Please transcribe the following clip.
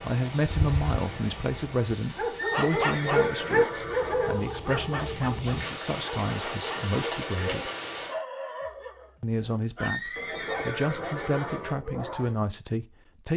I have met him a mile from his place of residence, loitering about the streets, and the expression of his countenance at such times was most degraded. On his back, adjust his delicate trappings to a nicety, take